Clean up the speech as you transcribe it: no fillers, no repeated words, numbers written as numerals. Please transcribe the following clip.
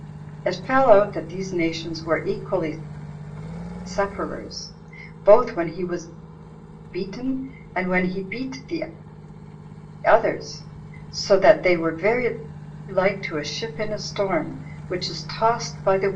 It fell out that these nations were equally sufferers, both when he was beaten and when he beat the others, so that they were very like to a ship in a storm, which is tossed by the